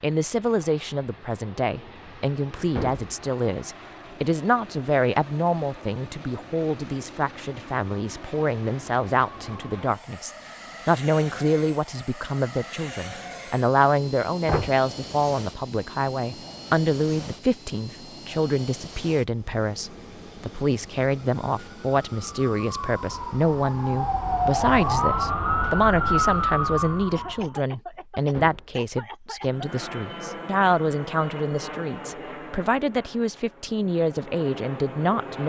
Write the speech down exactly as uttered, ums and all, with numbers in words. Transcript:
In the civilization of the present day, incomplete as it still is, it is not a very abnormal thing to behold these fractured families pouring themselves out into the darkness, not knowing clearly what has become of their children, and allowing their own entrails to fall on the public highway. Under Louis the fifteenth, children disappeared in Paris. The police carried them off, for what mysterious purpose, no one knew. Besides this, the monarchy sometimes was in need of children, and in that case it skimmed the streets. A child was encountered in the streets, provided that he was fifteen years of age and did not know